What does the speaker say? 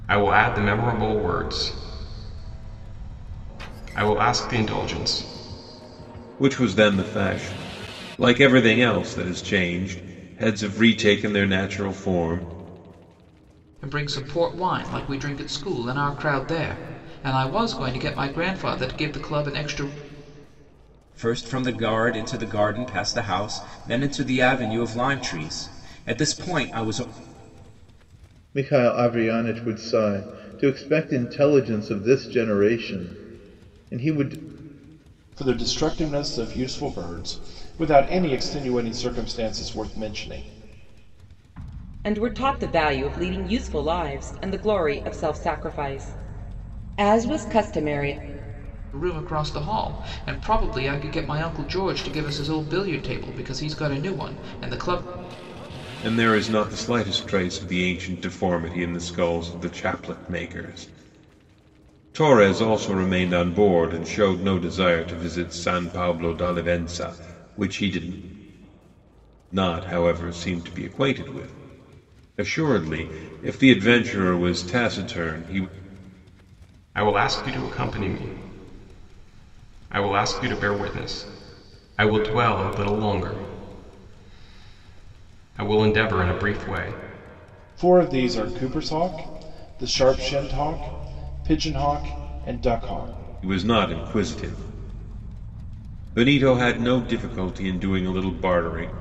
I will add the memorable words. I will ask the indulgence. Which was then the fashion. Like everything else that has changed, heads have retaken their natural form. And bring some port wine like we drink at school in our crowd there. And I was going to get my grandfather to give the club an extra... First from the guard into the garden past the house, then into the avenue of lime trees. At this point I was... Mikhail Averyanitch would sigh. To expect intelligence of this generation. And he would... For the destructiveness of useful birds, without any extenuating circumstances worth mentioning. And we're taught the value of leading useful lives and the glory of self-sacrifice. As was customary... room across the hall, and probably I could get my Uncle George to give us his old billiard table because he's got a new one, and the club... And there is not the slightest trace of the ancient deformity in the skulls of the chaplet makers. Torres also remained on board and showed no desire to visit San Pablo d'Olivenza, which he did not, however, seem to be acquainted with. Assuredly, if the adventurer was taciturn, he... I will ask you to accompany me. I will ask you to bear witness. I will dwell a little longer. I will endeavor in a brief way. 4 of these are Cooper's hawk, the sharp-shinned hawk, pigeon hawk, and duck hawk. He was not inquisitive. Benito had no difficulty in doing a little bartering.